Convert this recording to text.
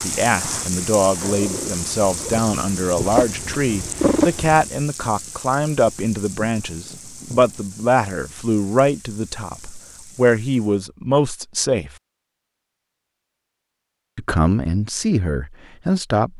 The ass and the dog laid themselves down under a large tree. The cat and the cock climbed up into the branches, but the latter flew right to the top, where he was most safe. To come and see her, and stop